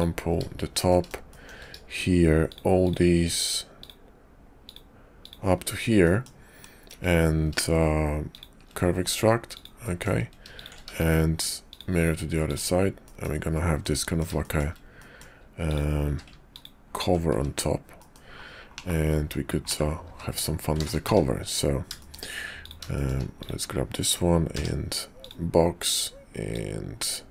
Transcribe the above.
example, the top here, all these up to here, and curve extract, okay, and mirror to the other side, and we're gonna have this kind of like a cover on top, and we could have some fun with the cover. So let's grab this one and box and